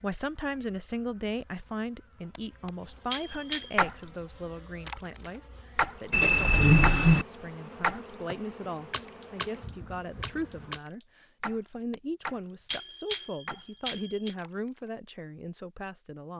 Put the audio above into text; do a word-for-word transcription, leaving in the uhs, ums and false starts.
Why, sometimes in a single day I find and eat almost five hundred eggs of those little green plant lice that do so in the spring and summer. Politeness at all. I guess if you got at the truth of the matter, you would find that each one was stuffed so full that he thought he didn't have room for that cherry and so passed it along.